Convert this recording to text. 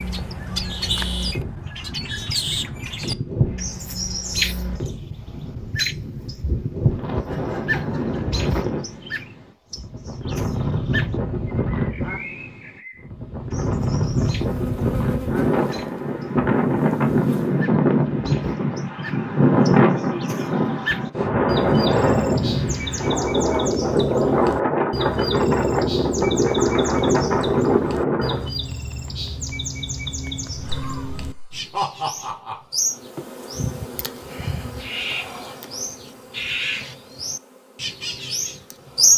(no speech)